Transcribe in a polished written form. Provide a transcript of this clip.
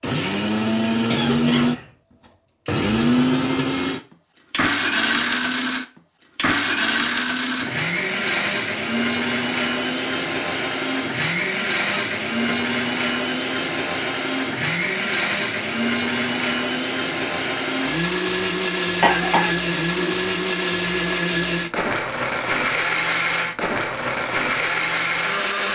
(no speech)